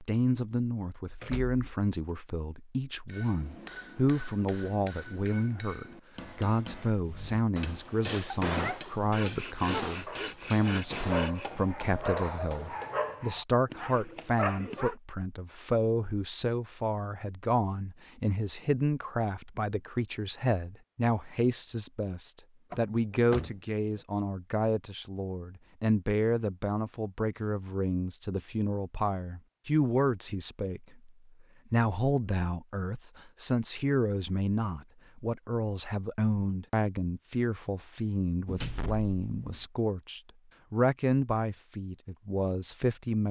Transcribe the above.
Danes of the north with fear and frenzy were filled, each one who from the wall that wailing heard, God's foe sounding his grisly song, cry of the conquered, clamorous pain from captive of hell. The stark heart found footprint of foe who so far had gone in his hidden craft by the creature's head. Now haste is best, that we go to gaze on our Geatish lord, and bear the bountiful breaker of rings to the funeral pyre. Few words he spake. Now hold thou, earth, since heroes may not, what earls have owned, dragon, fearful fiend, with flame was scorched. Reckoned by feet it was 50